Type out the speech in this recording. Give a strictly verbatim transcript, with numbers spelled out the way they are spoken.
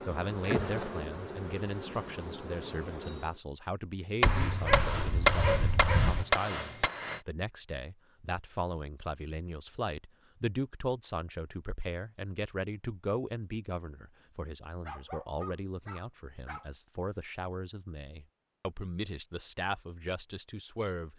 So having laid their plans and given instructions to their servants and vassals how to behave themselves in his government on the promised island, the next day, that following Clavileño's flight, the Duke told Sancho to prepare and get ready to go and be governor, for his islanders were already looking out for him as for the showers of May. Thou permittest the staff of justice to swerve,